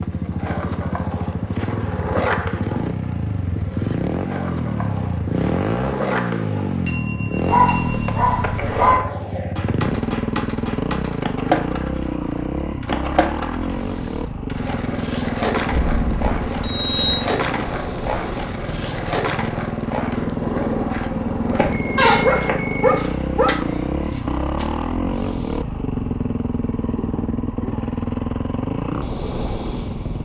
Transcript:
(no speech)